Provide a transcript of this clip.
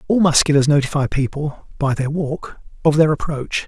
All musculars notify people by their walk of their approach.